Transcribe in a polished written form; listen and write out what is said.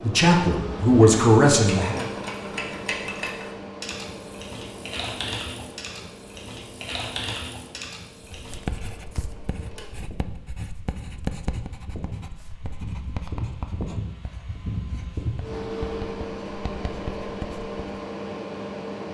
The chaplain who was caressing the hat.